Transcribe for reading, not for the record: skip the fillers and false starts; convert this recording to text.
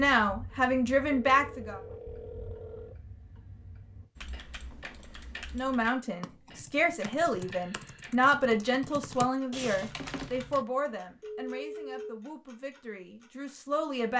Now, having driven back the goblin. No mountain, scarce a hill even, naught but a gentle swelling of the earth. They forbore them, and raising up the whoop of victory, drew slowly about.